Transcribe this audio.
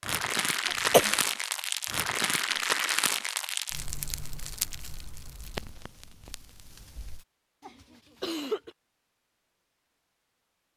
(no speech)